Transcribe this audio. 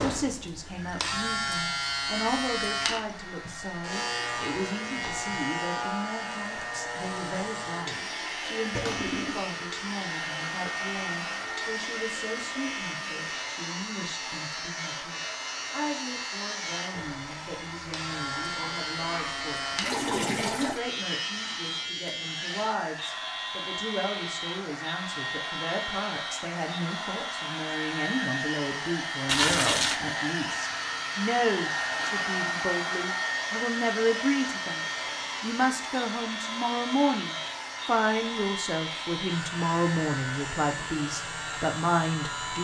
Her sisters came out to meet him, and although they tried to look sorry, it was easy to see that in their hearts they were very glad to interpret the father's mourning without delay, for she was so sweet-natured, she only wished them to be happy. As it was well known that these young ladies all had large fortunes, the great merchants wished to get them for wives, but the two eldest always answered that for their parts they had no thoughts of marrying anyone below a duke or an earl, at least. "No," said Beauty boldly, "I will never agree to that. You must go home tomorrow morning." "Find yourself with him tomorrow morning," replied the Beast, "but mind,